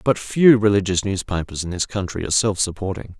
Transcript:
But few religious newspapers in this country are self-supporting.